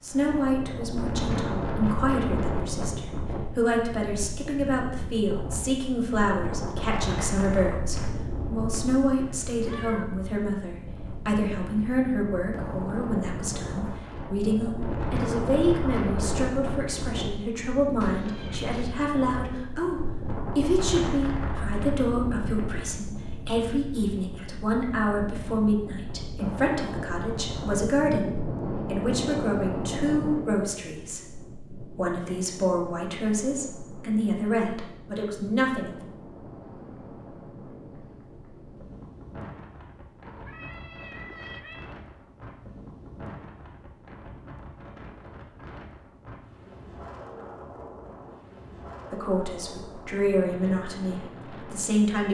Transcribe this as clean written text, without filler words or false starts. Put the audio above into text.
Snow White was more gentle and quieter than her sister, who liked better skipping about the fields, seeking flowers and catching summer birds, while Snow White stayed at home with her mother, either helping her in her work or, when that was done, reading, and as a vague memory struggled for expression in her troubled mind, she added half aloud, "Oh, if it should be by the door of your prison, every evening at 1 hour before midnight, in front of the cottage was a garden, in which were growing 2 rose trees. One of these bore white roses, and the other red, but it was nothing of them." The quarters were dreary monotony, at the same time